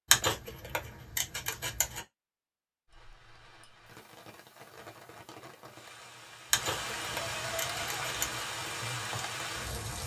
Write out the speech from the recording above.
(no speech)